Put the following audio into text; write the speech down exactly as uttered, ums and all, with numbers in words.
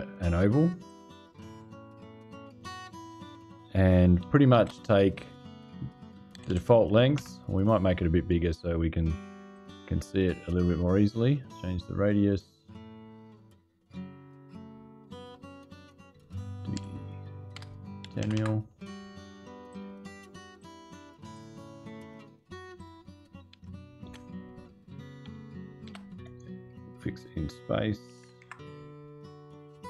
an oval and pretty much take the default length. We might make it a bit bigger so we can can see it a little bit more easily. Change the radius. ten mil. Fix it in space.